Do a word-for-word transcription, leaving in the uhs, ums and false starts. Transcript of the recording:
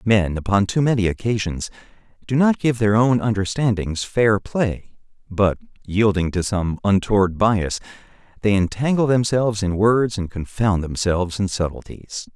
Men, upon too many occasions, do not give their own understandings fair play, but, yielding to some untoward bias, they entangle themselves in words and confound themselves in subtleties.